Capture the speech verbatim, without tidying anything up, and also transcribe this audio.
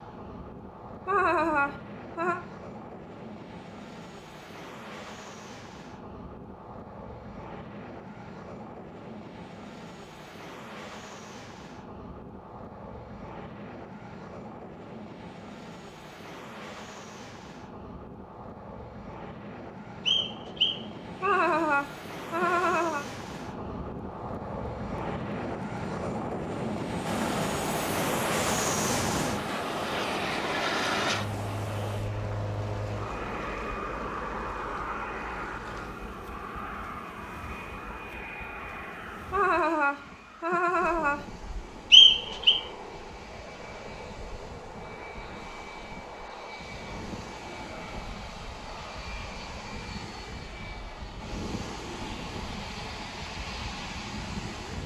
Ah, ah.